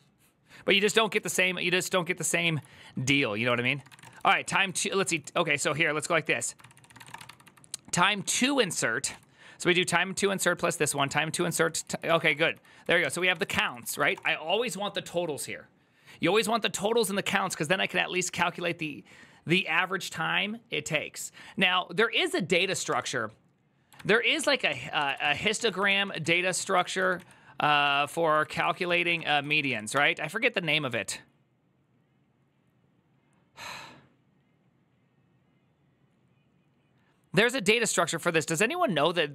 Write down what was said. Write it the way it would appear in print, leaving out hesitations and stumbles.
But you just don't get the same. You just don't get the same deal. You know what I mean? All right, time 2. Let's see. Okay, so here, let's go like this. Time 2 insert. So we do time 2 insert plus this one. Time 2 insert. Okay, good. There we go. So we have the counts, right? I always want the totals here. You always want the totals and the counts because then I can at least calculate the average time it takes. Now, there is a data structure. There is like a histogram data structure for calculating medians, right? I forget the name of it. There's a data structure for this. Does anyone know that